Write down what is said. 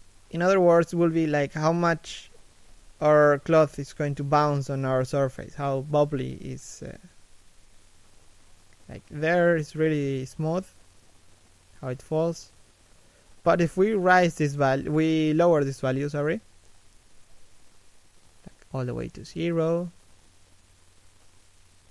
In other words, it will be like how much our cloth is going to bounce on our surface, how bubbly is. Like there is really smooth, how it falls. But if we raise this value, we lower this value, sorry, like all the way to 0.